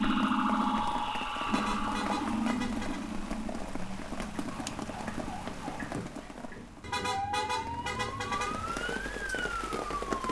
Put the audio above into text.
(no speech)